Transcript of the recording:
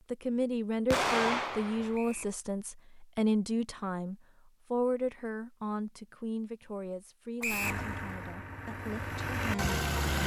The committee rendered her the usual assistance and in due time forwarded her on to Queen Victoria's free land in Canada. Lift her hand.